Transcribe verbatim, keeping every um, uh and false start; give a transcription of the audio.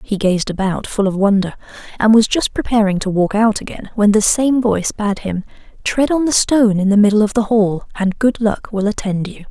He gazed about, full of wonder, and was just preparing to walk out again when the same voice bade him, "Tread on the stone in the middle of the hall, and good luck will attend you."